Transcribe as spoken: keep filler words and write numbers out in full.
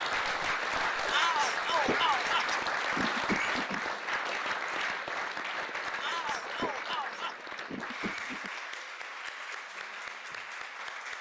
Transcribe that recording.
(no speech)